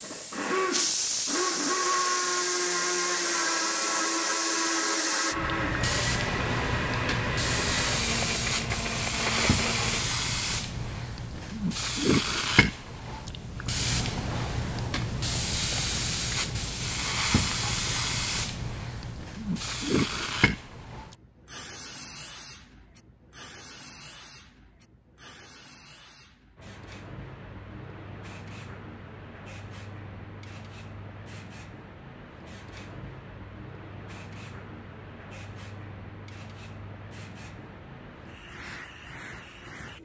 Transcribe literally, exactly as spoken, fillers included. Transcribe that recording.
(no speech)